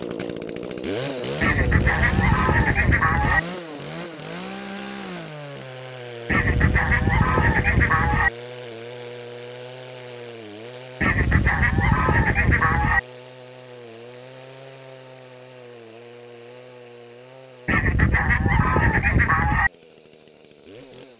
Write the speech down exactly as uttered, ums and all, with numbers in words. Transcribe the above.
(no speech)